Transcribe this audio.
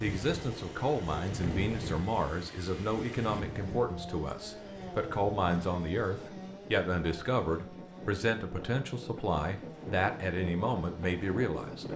The existence of coal mines in Venus or Mars is of no economic importance to us, but coal mines on the Earth, yet undiscovered, present a potential supply that at any moment may be realized.